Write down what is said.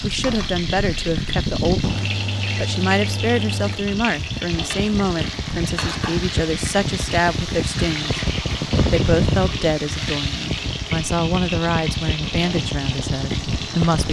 We should have done better to have kept the old one. But she might have spared herself the remark, for in the same moment, the princesses gave each other such a stab with their stings that they both fell dead as a doornail. I saw one of the rides wearing a bandage around his head. It must be